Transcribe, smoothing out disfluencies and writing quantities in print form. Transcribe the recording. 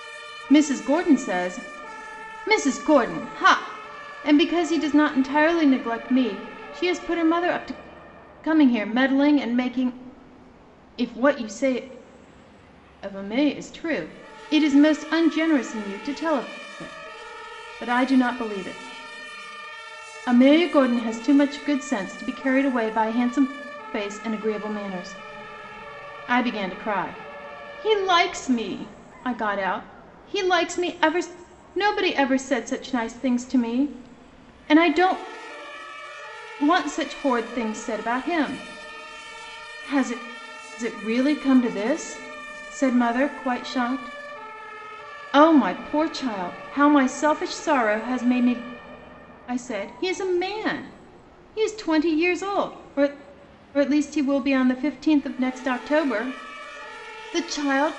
Mrs. Gordon says, "Mrs. Gordon! Ha!" And because he does not entirely neglect me, she has put her mother up to coming here, meddling and making If what you say of Aimee is true, it is most ungenerous in you to tell of it, but I do not believe it. Amelia Gordon has too much good sense to be carried away by a handsome face and agreeable manners. I began to cry. "He likes me," I got out. "He likes me ever. Nobody ever said such nice things to me, and I don't want such horrid things said about him." Has it really come to this?" said Mother, quite shocked. "Oh, my poor child, how my selfish sorrow has made me," I said. "He is a man. He is 20 years old, or at least he will be on the 15th of next October. The child